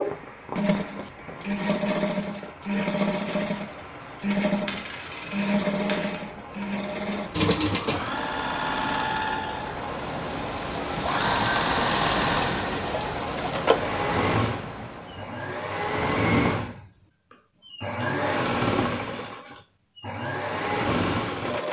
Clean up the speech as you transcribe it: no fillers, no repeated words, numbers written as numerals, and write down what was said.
(no speech)